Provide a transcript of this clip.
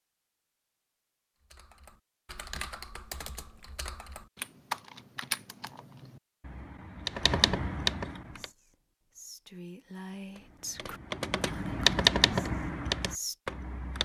Street lights,